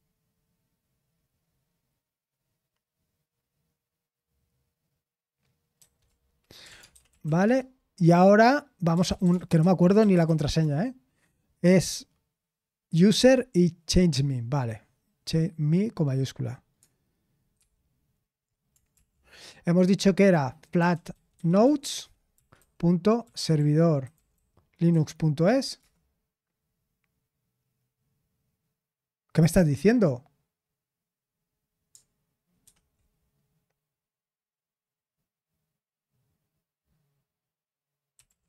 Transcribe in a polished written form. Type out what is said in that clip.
Vale, y ahora vamos a que no me acuerdo ni la contraseña, ¿eh? Es user y change me, vale. Change me con mayúscula. Hemos dicho que era flatnotes.servidor.linux.es. ¿Qué me estás diciendo?